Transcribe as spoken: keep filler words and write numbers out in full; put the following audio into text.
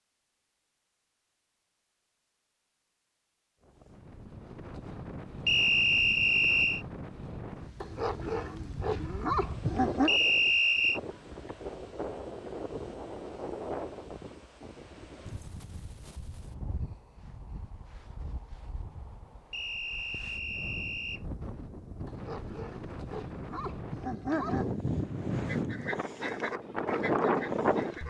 (no speech)